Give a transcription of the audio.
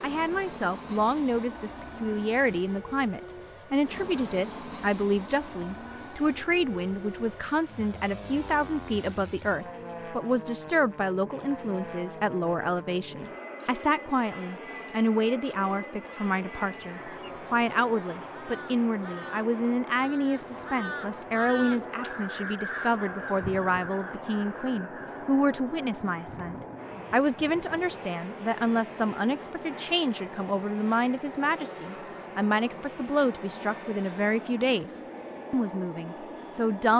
I had myself long noticed this peculiarity in the climate, and attributed it, I believe justly, to a trade wind which was constant at a few thousand feet above the earth, but was disturbed by local influences at lower elevations. I sat quietly, and awaited the hour fixed for my departure. Quiet outwardly, but inwardly I was in an agony of suspense lest Arowena's absence should be discovered before the arrival of the king and queen, who were to witness my ascent. I was given to understand that unless some unexpected change should come over to the mind of His Majesty, I might expect the blow to be struck within a very few days. Was moving, so dumb